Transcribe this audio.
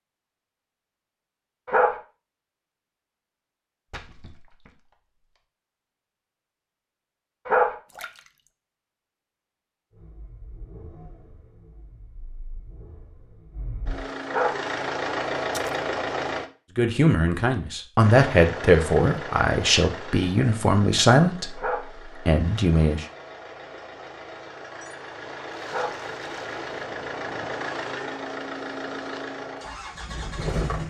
Good humor and kindness. On that head, therefore, I shall be uniformly silent, and you may issue.